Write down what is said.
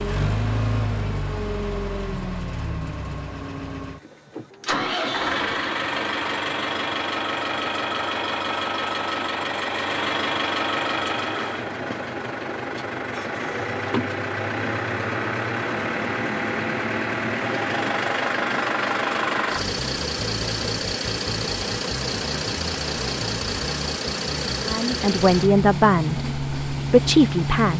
And Wendy and the band, but chiefly Pan.